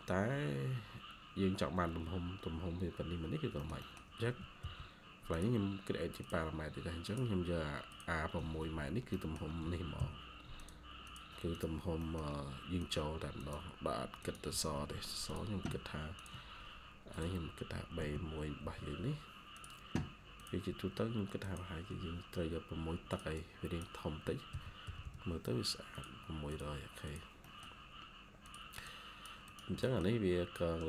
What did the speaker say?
tại dương chọn bàn tùm hông thì phần đi mình cứ vào mày chắc phải nhưng cái để chỉ ba mày thì chắc nhưng giờ vào mùi mày nít cứ tùm hông này mỏ cứ tùm hông dương châu đàn đó bạn kịch từ so để số nhưng kịch thà anh nhưng kịch thà bày mùi bảy ní vì chỉ tu tới nhưng kịch thà hai cái dương trời giờ vào mùi tay về đến thông tích mở tới bị sạc mùi rồi ok chắc là nấy việc